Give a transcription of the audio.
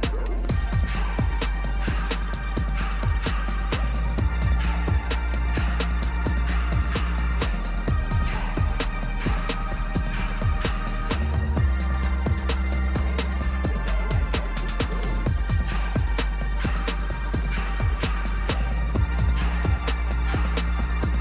(no speech)